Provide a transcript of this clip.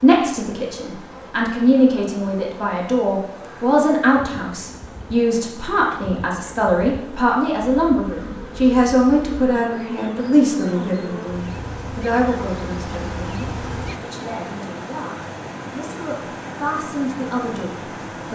Next to the kitchen, and communicating with it by a door, was an outhouse, used partly as a scullery, partly as a lumber room. She has only to put out her hand the least little bit in the room, and I will go to this gentleman. Which led into the yard. Mr. Rook fastened the other door.